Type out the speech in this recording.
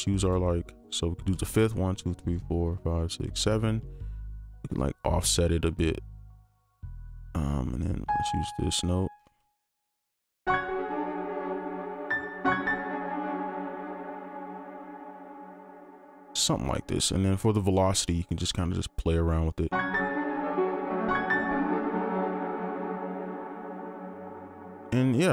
choose our like, so we can do the fifth, 1, 2, 3, 4, 5, 6, 7. We can like offset it a bit. And then let's use this note. Something like this. And then for the velocity, you can just kind of just play around with it. And yeah,